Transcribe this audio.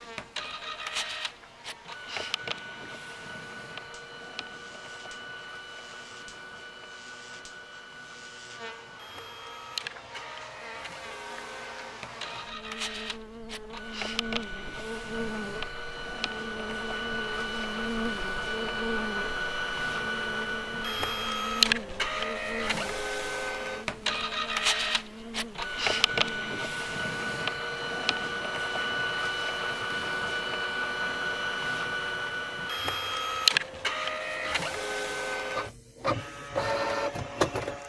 (no speech)